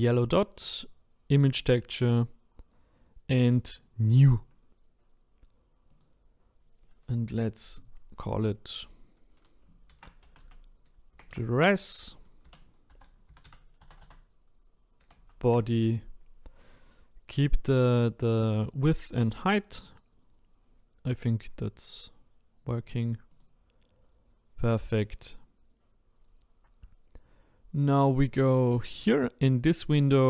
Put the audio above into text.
yellow dot, image texture, and new. And let's call it dress body. Keep the width and height. I think that's working perfect. Now we go here in this window